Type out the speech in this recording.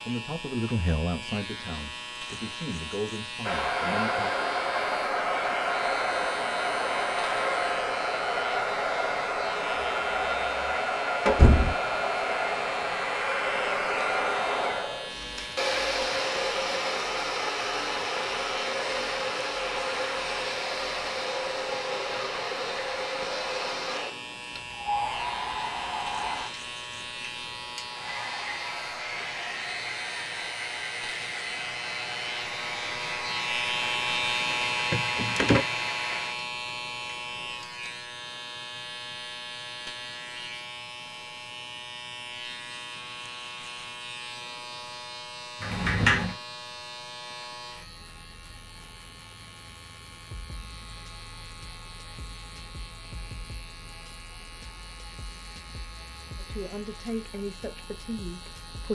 From the top of a little hill outside the town could be seen the golden spire of many castles. To undertake any such fatigue,